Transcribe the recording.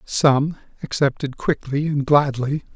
Some accepted quickly and gladly,